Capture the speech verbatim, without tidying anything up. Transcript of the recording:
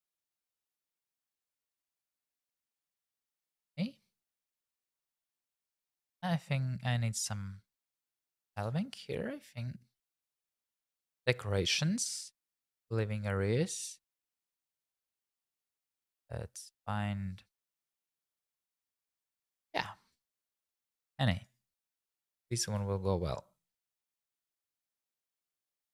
Me? I think I need some shelving here, I think. Decorations. Living areas. Let's find... Yeah. Any. This one will go well.